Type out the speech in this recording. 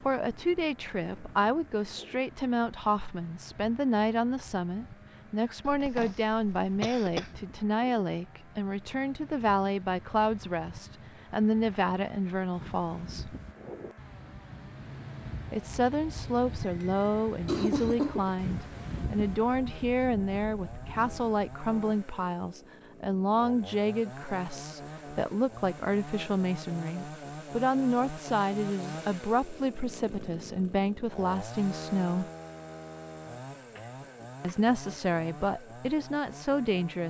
For a 2-day trip, I would go straight to Mount Hoffman, spend the night on the summit, next morning go down by May Lake to Tenaya Lake, and return to the valley by Clouds Rest and the Nevada and Vernal Falls. Its southern slopes are low and easily climbed, and adorned here and there with castle-like crumbling piles and long jagged crests that look like artificial masonry. But on the north side it is abruptly precipitous and banked with lasting snow. It is necessary, but it is not so dangerous